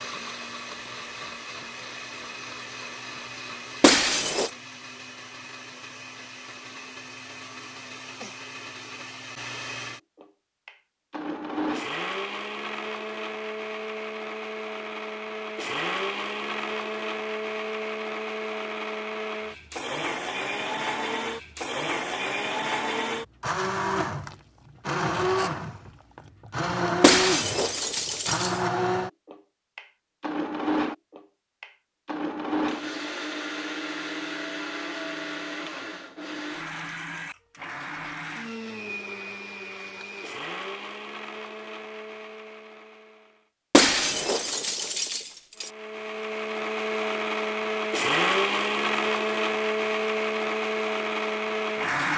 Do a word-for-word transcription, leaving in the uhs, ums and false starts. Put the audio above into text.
(no speech)